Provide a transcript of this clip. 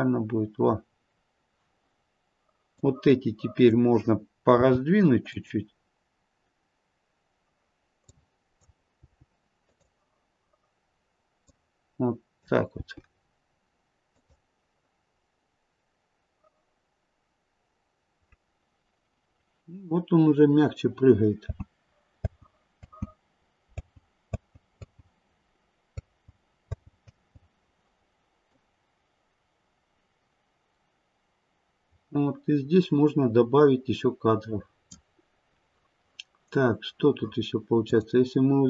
будет вот эти теперь можно пораздвинуть чуть-чуть. Вот так вот. Вот он уже мягче прыгает. Вот, и здесь можно добавить еще кадров. Так, что тут еще получается? Если мы